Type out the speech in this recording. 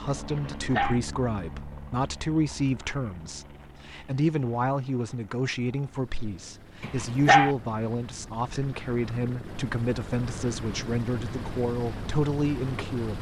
accustomed to prescribe, not to receive terms. And even while he was negotiating for peace, his usual violence often carried him to commit offenses which rendered the quarrel totally incurable.